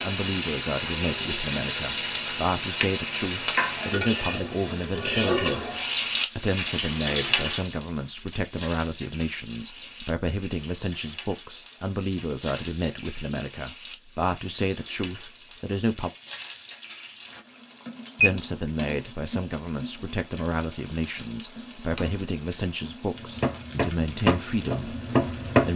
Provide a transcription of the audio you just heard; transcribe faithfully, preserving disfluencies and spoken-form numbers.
unbelievers are to be met with in America. But to say the truth, there is no public organ of integrity. Attempts have been made by some governments to protect the morality of nations by prohibiting licentious books. Unbelievers are to be met with in America. But to say the truth, there is no public Attempts have been made by some governments to protect the morality of nations by prohibiting licentious books and to maintain freedom.